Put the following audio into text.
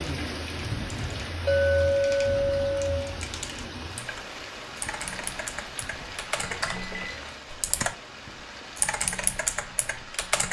(no speech)